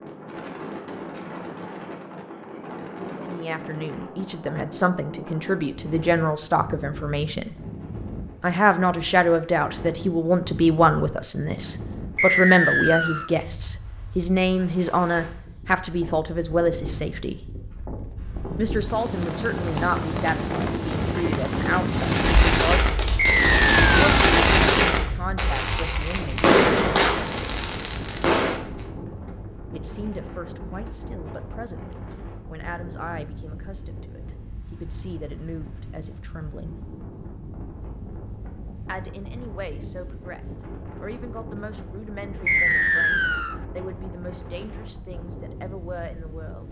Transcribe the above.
In the afternoon, each of them had something to contribute to the general stock of information. I have not a shadow of doubt that he will want to be one with us in this. But remember, we are his guests. His name, his honor, have to be thought of as well as his safety. Mr. Salton would certainly not be satisfied with being treated as an outsider in regards to contact with the inmates. It seemed at first quite still, but presently, when Adam's eye became accustomed to it, he could see that it moved as if trembling. Had in any way so progressed, or even got the most rudimentary form of brain, they would be the most dangerous things that ever were in the world.